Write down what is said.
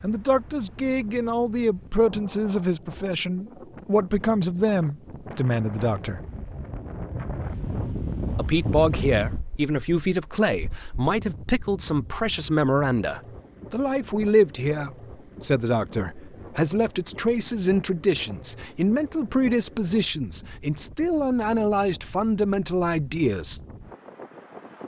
And the doctor's gig and all the appurtenances of his profession, what becomes of them?" demanded the doctor. "A peat bog here, even a few feet of clay, might have pickled some precious memoranda." "The life we lived here," said the doctor, "has left its traces in traditions, in mental predispositions, in still unanalyzed fundamental ideas."